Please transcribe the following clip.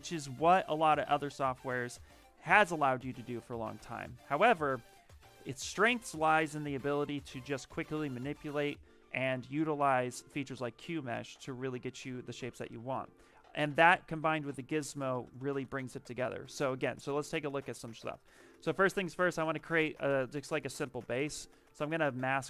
which is what a lot of other softwares has allowed you to do for a long time. However, its strengths lies in the ability to just quickly manipulate and utilize features like QMesh to really get you the shapes that you want. And that combined with the gizmo really brings it together. So again, let's take a look at some stuff. So first things first, I want to create just like a simple base. So I'm going to mask